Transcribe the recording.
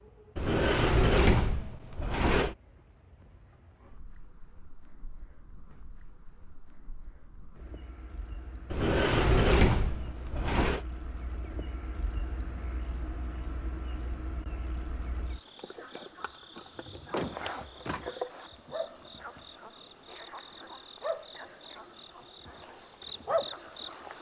(no speech)